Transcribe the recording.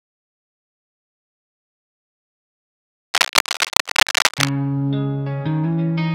(no speech)